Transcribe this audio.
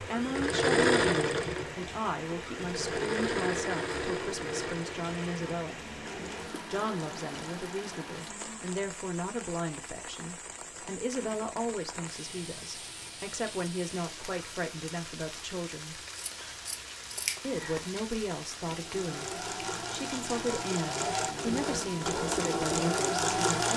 Emma shall be with me, and I will keep my spoon to myself till Christmas brings John and Isabella. John loves Emma with a reasonable, and therefore not a blind affection, and Isabella always thinks as he does, except when he is not quite frightened enough about the children. Did what nobody else thought of doing. She consulted Anne, who never seemed to consider their neighbors as having